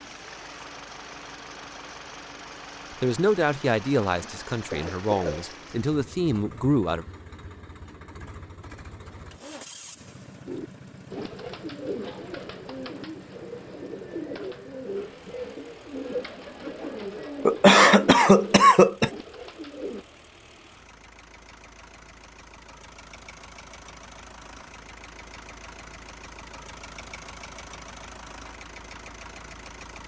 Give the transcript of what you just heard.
There is no doubt he idealized his country and her wrongs until the theme grew out of...